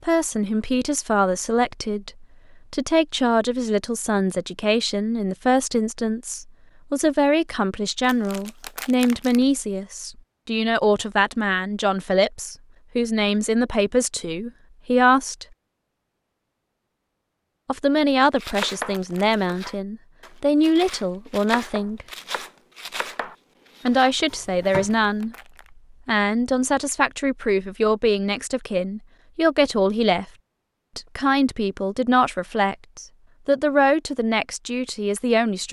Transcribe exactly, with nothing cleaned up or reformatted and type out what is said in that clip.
person whom Peter's father selected to take charge of his little son's education in the first instance was a very accomplished general named Menesius. "Do you know aught of that man, John Phillips, whose name's in the papers too?" he asked. Of the many other precious things in their mountain, they knew little or nothing. "And I should say there is none. And, on satisfactory proof of your being next of kin, you'll get all he left." Kind people did not reflect that the road to the next duty is the only straight.